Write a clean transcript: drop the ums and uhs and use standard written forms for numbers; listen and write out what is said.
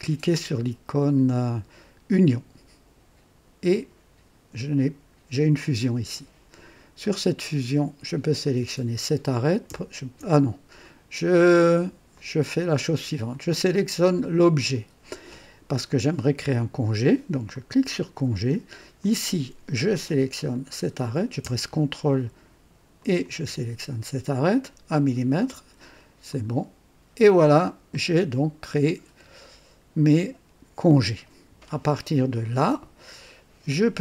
cliquer sur l'icône Union. Et j'ai une fusion ici. Sur cette fusion, je peux sélectionner cet arête. Je fais la chose suivante. Je sélectionne l'objet parce que j'aimerais créer un congé. Donc je clique sur congé. Ici, je sélectionne cet arête. Je presse CTRL et je sélectionne cet arête à millimètre. C'est bon. Et voilà, j'ai donc créé mes congés. À partir de là, je peux